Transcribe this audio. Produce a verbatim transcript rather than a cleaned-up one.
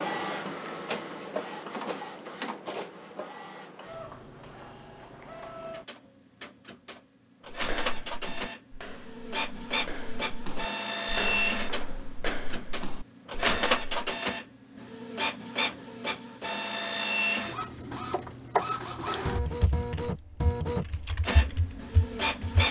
You